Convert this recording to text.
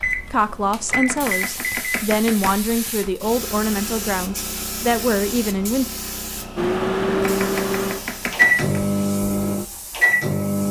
cock lofts, and cellars, then in wandering through the old ornamental grounds that were, even in winter,